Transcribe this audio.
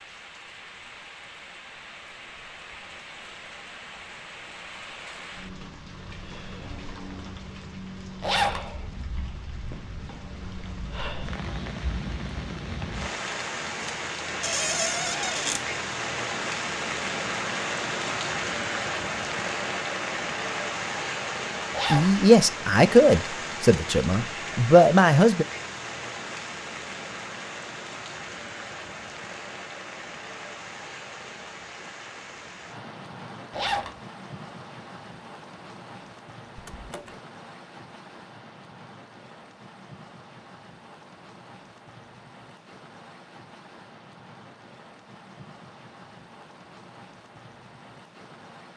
Yes, I could, said the chipmunk, but my husband...